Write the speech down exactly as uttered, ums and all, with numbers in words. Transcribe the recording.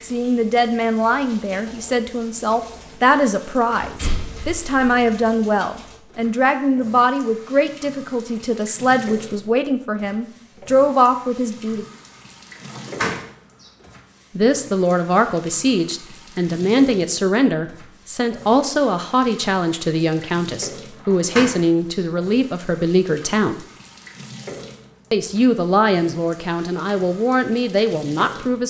Seeing the dead man lying there, he said to himself, "That is a prize. This time I have done well," and dragging the body with great difficulty to the sledge which was waiting for him, drove off with his booty. This the Lord of Arkell besieged, and demanding its surrender, sent also a haughty challenge to the young countess, who was hastening to the relief of her beleaguered town. "Face you the lions, Lord Count, and I will warrant me they will not prove a